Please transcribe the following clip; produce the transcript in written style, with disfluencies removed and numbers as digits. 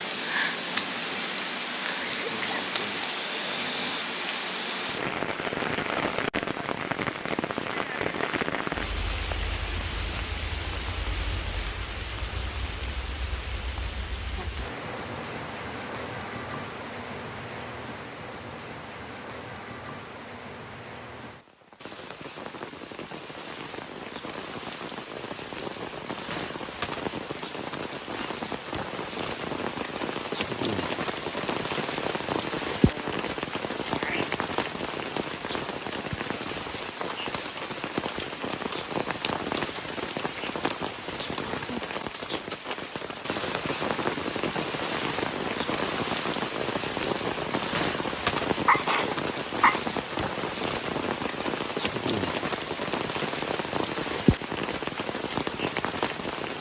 (no speech)